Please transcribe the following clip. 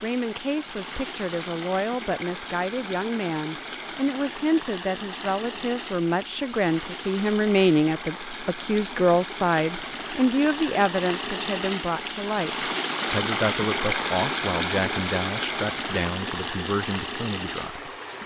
Raymond Case was pictured as a loyal but misguided young man, and it was hinted that his relatives were much chagrined to see him remaining at the accused girl's side, in view of the evidence which had been brought to light. Tiger got the request off while Jack and Dal strapped down for the conversion to Carnegie Drive.